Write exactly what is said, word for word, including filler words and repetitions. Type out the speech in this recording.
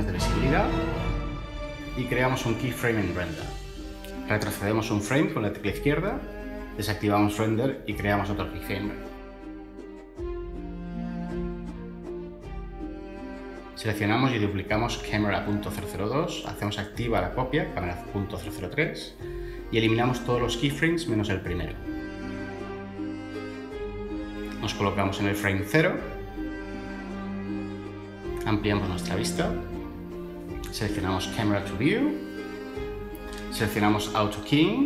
Visibilidad y creamos un keyframe en render. Retrocedemos un frame con la tecla izquierda, desactivamos render y creamos otro keyframe. Seleccionamos y duplicamos camera punto cero cero dos, hacemos activa la copia camera punto cero cero tres y eliminamos todos los keyframes menos el primero. Nos colocamos en el frame cero, ampliamos nuestra vista, seleccionamos Camera to View, seleccionamos Auto Keying